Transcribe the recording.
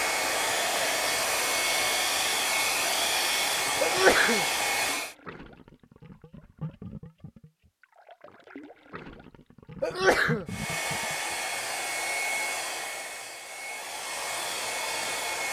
(no speech)